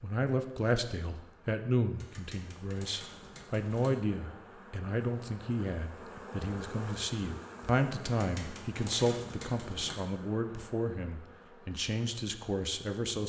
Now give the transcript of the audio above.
When I left Glassdale at noon, continued Royce, I had no idea, and I don't think he had, that he was going to see you. Time to time, he consulted the compass on the board before him and changed his course ever so